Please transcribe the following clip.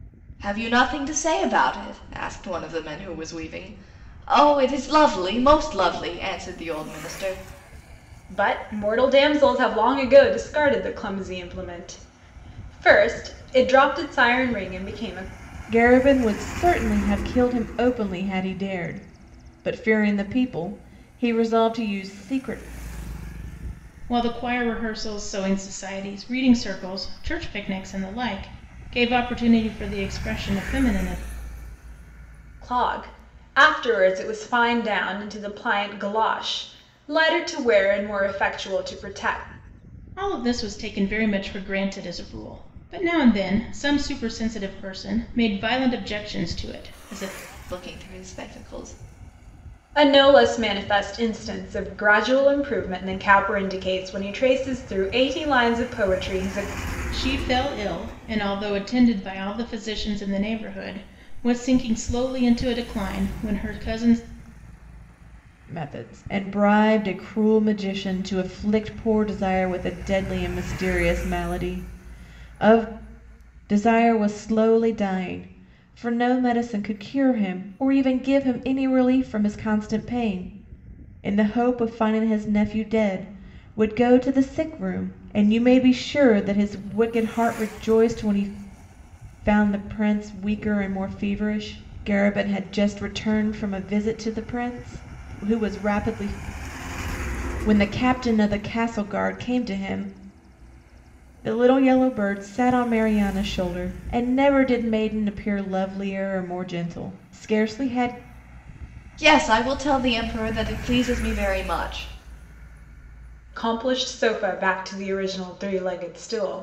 'Have you nothing to say about it?' asked one of the men who was weaving. 'Oh, it is lovely, most lovely,' answered the old minister. But mortal damsels have long ago discarded the clumsy implement. First, it dropped its iron ring and became a... Garabin would certainly have killed him openly had he dared, but fearing the people, he resolved to use secret. While the choir rehearsals, sewing societies, reading circles, church picnics, and the like gave opportunity for the expression of femininity. Clog. Afterwards it was fined down into the pliant galosh, lighter to wear and more effectual to protect. All of this was taken very much for granted as a rule, but now and then some supersensitive person made violent objections to it, as if looking through his spectacles. A no less manifest instance of gradual improvement than Cowper indicates when he traces through 80 lines of poetry his... She fell ill, and although attended by all the physicians in the neighborhood, was sinking slowly into a decline when her cousin's methods and bribed a cruel magician to afflict poor Desire with a deadly and mysterious malady. Desire was slowly dying, for no medicine could cure him or even give him any relief from his constant pain. In the hope of finding his nephew dead, would go to the sick room, and you may be sure that his wicked heart rejoiced when he found the prince weaker and more feverish. Garabin had just returned from a visit to the prince, who was rapidly... When the captain of the castle guard came to him, the little yellow bird sat on Mariana's shoulder, and never did maiden appear lovelier or more gentle. Scarcely had... Yes, I will tell the emperor that it pleases me very much. Accomplished sofa back to the original three-legged stool.